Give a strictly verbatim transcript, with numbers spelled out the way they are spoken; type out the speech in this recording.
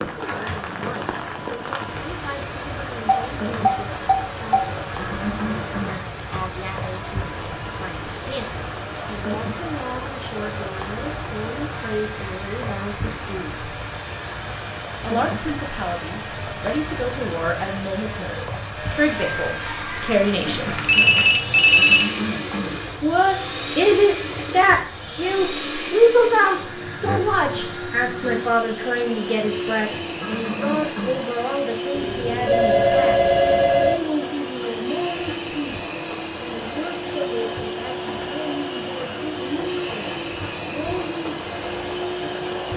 And once, so for three hypothetical intelligences examples, that's uh, black eyed peas, fine. Then the bottom long and short line slowly plays their way down to Stewie. A large principality, ready to go to war at a moment's notice. For example, Carrie Nation. What is it that you weep about so much? Asked my father, trying to get his breath, and he thought over all the things he had in his past. They will give you a moment's peace, and the worst of it is that you can't even get a good meal for it. Rosie,